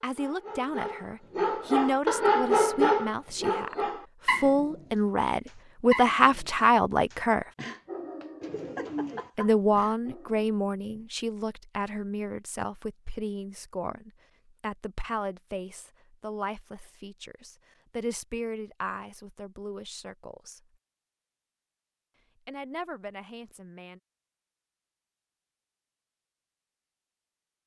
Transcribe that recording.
As he looked down at her, he noticed what a sweet mouth she had, full and red, with a half-childlike curve. In the wan, gray morning, she looked at her mirrored self with pitying scorn, at the pallid face, the lifeless features, the dispirited eyes with their bluish circles. And had never been a handsome man.